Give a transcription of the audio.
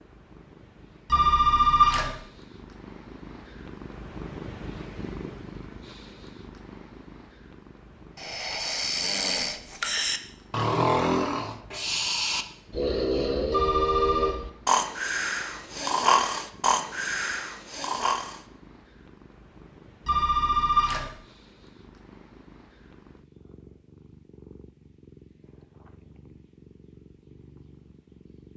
(no speech)